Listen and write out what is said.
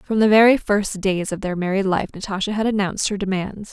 From the very first days of their married life, Natasha had announced her demands.